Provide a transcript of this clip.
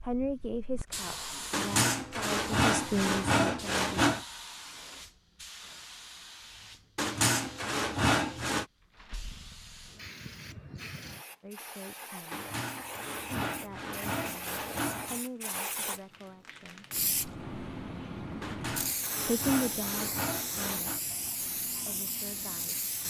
Henry gave his cup and followed his dreams. Very straight time. Henry laughed at the recollection. Taking the dog of his third guide,